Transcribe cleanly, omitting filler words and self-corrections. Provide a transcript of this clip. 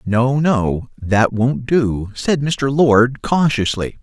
"No, no, that won't do," said Mr. Lord cautiously.